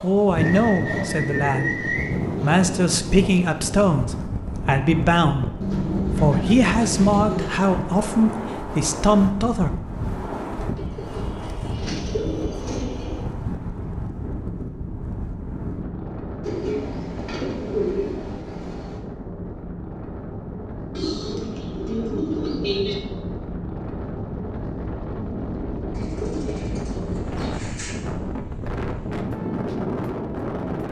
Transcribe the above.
"Oh, I know," said the lad. "Master's picking up stones, I'll be bound, for he has marked how often they stump t'other."